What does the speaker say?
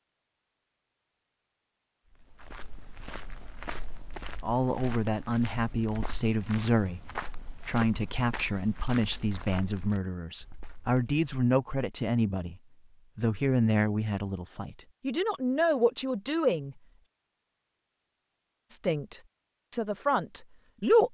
all over that unhappy old state of Missouri, trying to capture and punish these bands of murderers. Our deeds were no credit to anybody, though here and there we had a little fight. You do not know what you are doing. Instinct. To the front. Look!